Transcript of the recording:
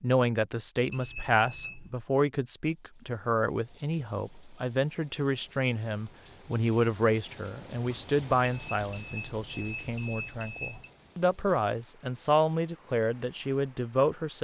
Knowing that the state must pass before he could speak to her with any hope, I ventured to restrain him when he would have raised her, and we stood by in silence until she became more tranquil. She opened up her eyes and solemnly declared that she would devote herself